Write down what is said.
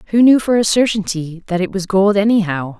Who knew for a certainty that it was gold anyhow?